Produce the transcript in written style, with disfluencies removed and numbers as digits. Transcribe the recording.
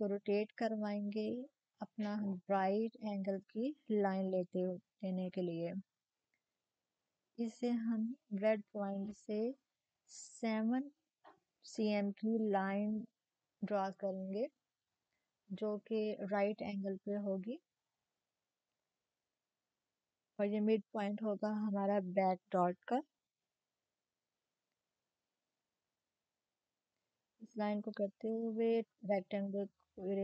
इसको रोटेट करवाएंगे अपना राइट एंगल की लाइन लेने के लिए। इसे हम रेड पॉइंट से 7 cm की लाइन ड्रा करेंगे जो कि राइट एंगल पे होगी और ये मिड पॉइंट होगा हमारा बैक डॉट का। इस लाइन को करते हुए रेक्टेंगल